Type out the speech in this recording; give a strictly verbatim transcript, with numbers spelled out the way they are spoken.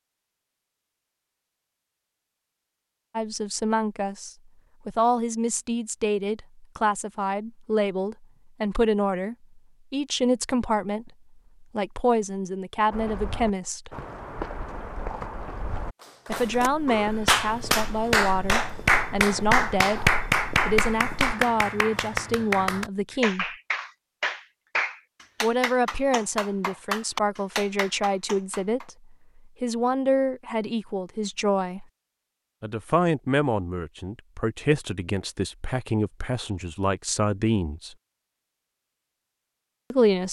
Lives of Simancas, with all his misdeeds dated, classified, labeled, and put in order, each in its compartment, like poisons in the cabinet of a chemist. If a drowned man is cast up by the water and is not dead, it is an act of God readjusting one of the king. Whatever appearance of indifference Barkilphedro tried to exhibit, his wonder had equaled his joy. A defiant Memon merchant protested against this packing of passengers like sardines. Ugliness